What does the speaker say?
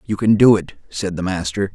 "You can do it," said the master.